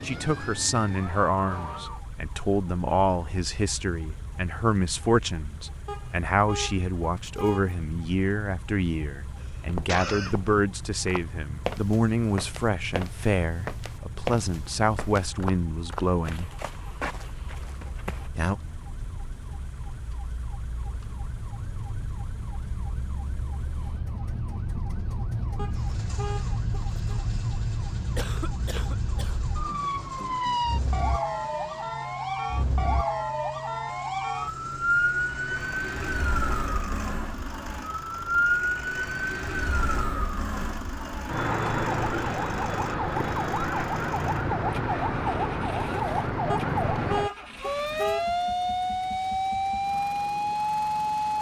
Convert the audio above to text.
She took her son in her arms and told them all his history and her misfortunes, and how she had watched over him year after year and gathered the birds to save him. The morning was fresh and fair. A pleasant southwest wind was blowing. Now,